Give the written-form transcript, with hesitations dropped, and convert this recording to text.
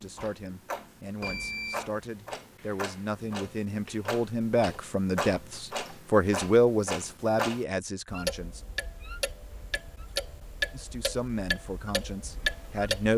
to start him, and once started, there was nothing within him to hold him back from the depths, for his will was as flabby as his conscience. As to some men, for conscience had no